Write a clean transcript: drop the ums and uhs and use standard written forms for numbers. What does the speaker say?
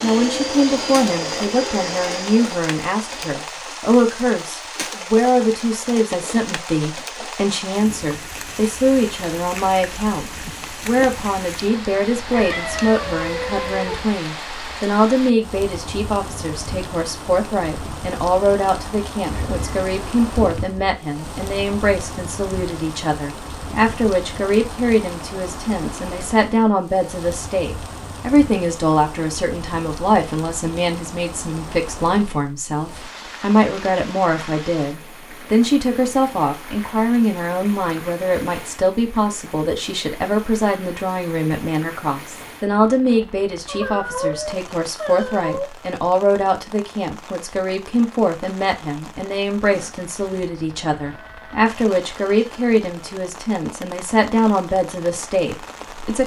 Now when she came before him, he looked at her and knew her and asked her, O accursed, where are the 2 slaves I sent with thee? And she answered, They slew each other on my account. Whereupon Agib bared his blade and smote her and cut her in twain. Then Aldamig bade his chief officers take horse forthright, and all rode out to the camp, whence Gharib came forth and met him, and they embraced and saluted each other. After which Gharib carried him to his tents, and they sat down on beds of estate. Everything is dull after a certain time of life, unless a man has made some fixed line for himself. I might regret it more if I did. Then she took herself off, inquiring in her own mind whether it might still be possible that she should ever preside in the drawing-room at Manor Cross. Then Aldamig bade his chief officers take horse forthright, and all rode out to the camp, whence Gharib came forth and met him, and they embraced and saluted each other. After which Gharib carried him to his tents, and they sat down on beds of estate. It's a